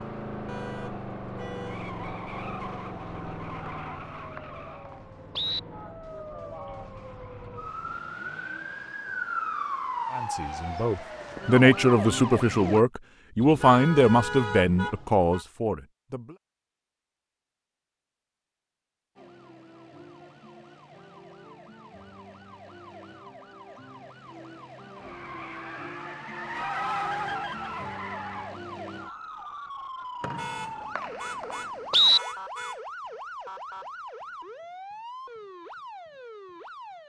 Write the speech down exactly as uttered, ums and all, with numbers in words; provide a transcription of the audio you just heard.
In both the nature of the superficial work, you will find there must have been a cause for it. The